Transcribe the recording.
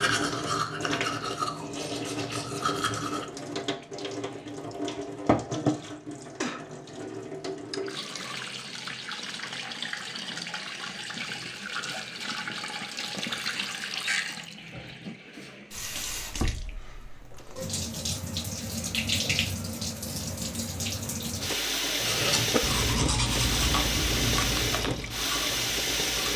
(no speech)